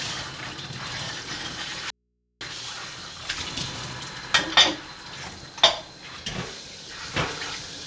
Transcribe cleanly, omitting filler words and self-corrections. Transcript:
(no speech)